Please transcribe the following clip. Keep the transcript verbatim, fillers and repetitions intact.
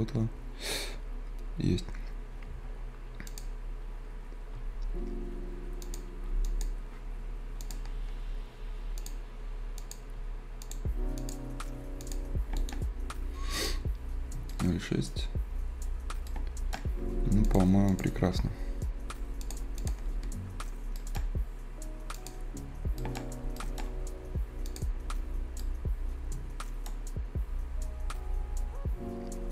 этого есть. ноль шесть. Ну, по-моему, прекрасно.